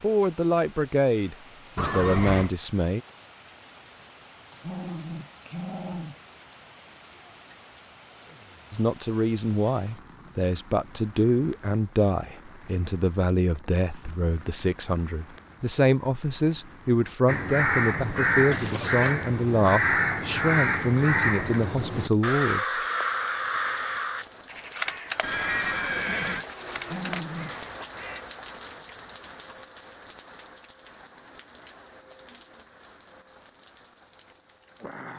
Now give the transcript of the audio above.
Forward the light brigade! Was there a man dismayed? It's not to reason why, there's but to do and die. Into the valley of death rode the 600. The same officers who would front death on the battlefield with a song and a laugh shrank from meeting it in the hospital walls.